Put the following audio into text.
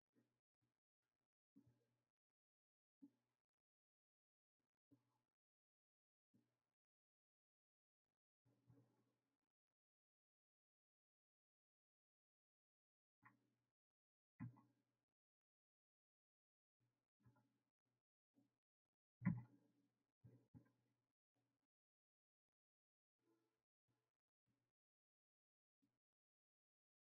(no speech)